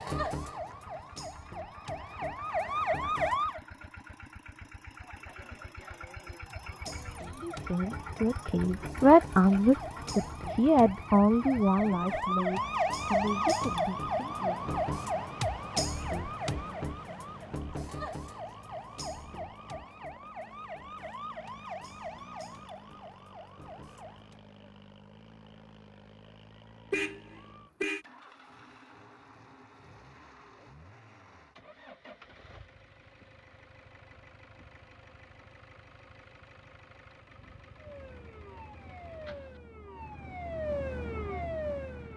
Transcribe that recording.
Came to a cave where Angus, he had all the wildlife made to make it a decent.